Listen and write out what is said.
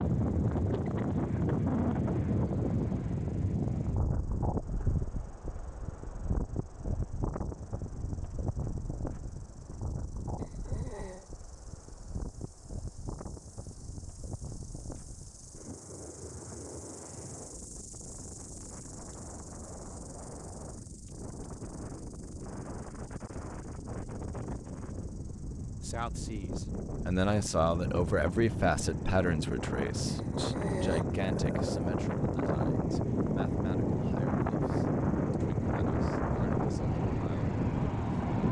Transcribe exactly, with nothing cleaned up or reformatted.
South Seas. And then I saw that over every facet patterns were traced, gigantic symmetrical designs, mathematical hieroglyphs, between planets,